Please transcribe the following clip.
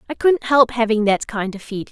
I couldn't help having that kind of feed.